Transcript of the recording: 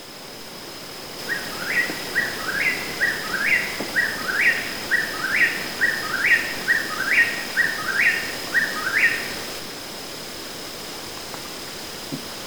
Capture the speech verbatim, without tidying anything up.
(no speech)